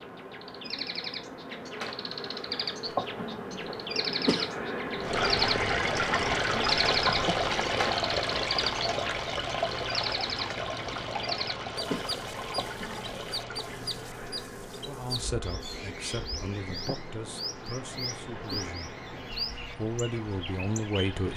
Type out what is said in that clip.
Set up except under the doctor's personal supervision. Already will be on the way to